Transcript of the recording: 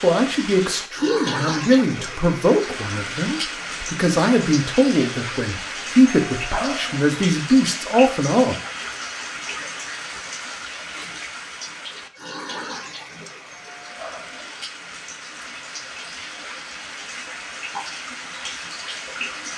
Well, I should be extremely unwilling to provoke one of them, because I have been told that when heated with passion, as these beasts often are,